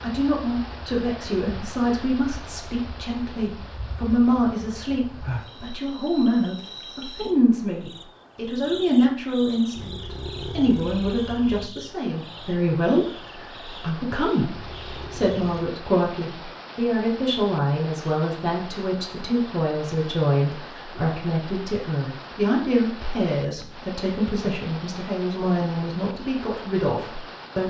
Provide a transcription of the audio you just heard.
I do not want to vex you, and besides, we must speak gently, for Mamma is asleep. But your whole manner offends me. It was only a natural instinct. Any woman would have done just the same." "Very well, I will come," said Margaret quietly. The artificial line, as well as that to which the two coils are joined, are connected to earth. The idea of pairs had taken possession of Mr. Hale's mind and was not to be got rid of.